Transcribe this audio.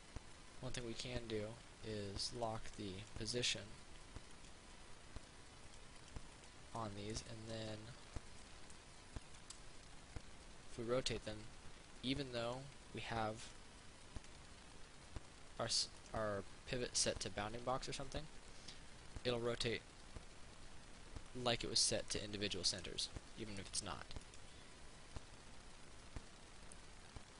one thing we can do is lock the position on these, and then if we rotate them, even though we have our pivot set to bounding box or something, it'll rotate like it was set to individual centers, even if it's not.